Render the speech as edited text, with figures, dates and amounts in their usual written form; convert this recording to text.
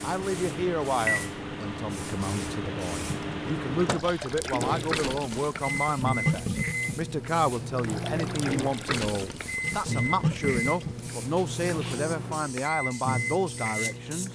I'll leave you here a while, went on the commander to the boy. You can look about a bit while I go below and work on my manifest. Mr. Carr will tell you anything you want to know. That's a map, sure enough, but no sailor could ever find the island by those directions.